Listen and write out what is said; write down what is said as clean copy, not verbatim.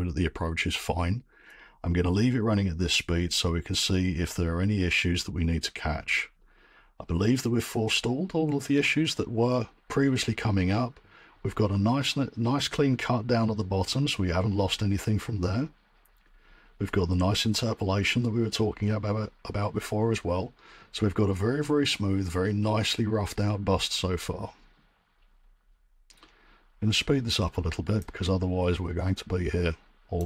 the approach is fine. I'm going to leave it running at this speed so we can see if there are any issues that we need to catch. I believe that we've forestalled all of the issues that were previously coming up. We've got a nice clean cut down at the bottom, so we haven't lost anything from there. We've got the nice interpolation that we were talking about before as well. So we've got a very, very smooth, very nicely roughed out bust so far. I'm going to speed this up a little bit because otherwise we're going to be here